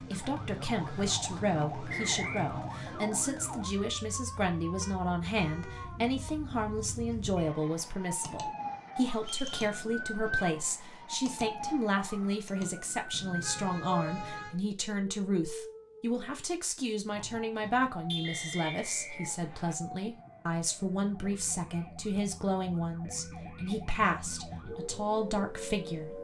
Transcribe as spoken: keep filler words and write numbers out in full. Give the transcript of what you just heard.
If Doctor Kemp wished to row, he should row, and since the Jewish Missus Grundy was not on hand, anything harmlessly enjoyable was permissible. He helped her carefully to her place. She thanked him laughingly for his exceptionally strong arm, and he turned to Ruth. "You will have to excuse my turning my back on you, Missus Levis," he said pleasantly, eyes for one brief second to his glowing ones, and he passed, a tall, dark figure,